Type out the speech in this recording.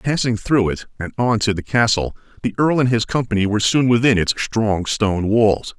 Passing through it and on to the castle, the Earl and his company were soon within its strong stone walls.